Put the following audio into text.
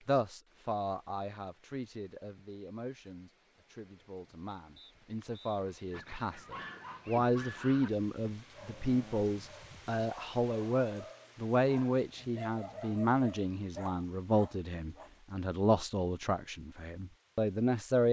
Thus far I have treated of the emotions attributable to man, insofar as he is passive. Why is the freedom of the peoples a hollow word? The way in which he had been managing his land revolted him, and had lost all attraction for him. So the necessary